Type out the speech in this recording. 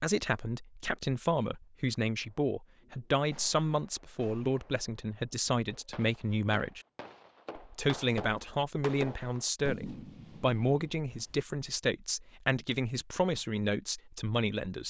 As it happened, Captain Farmer, whose name she bore, had died some months before Lord Blessington had decided to make a new marriage, totaling about £500,000 sterling, by mortgaging his different estates and giving his promissory notes to moneylenders.